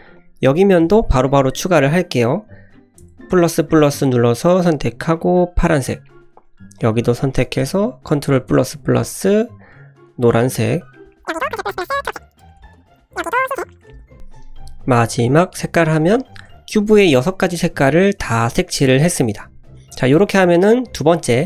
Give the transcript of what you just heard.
여기 면도 바로바로 추가를 할게요. 플러스 눌러서 선택하고 파란색, 여기도 선택해서 컨트롤 플러스 노란색, 마지막 색깔 하면 큐브의 6가지 색깔을 다 색칠을 했습니다. 자, 이렇게 하면은 두 번째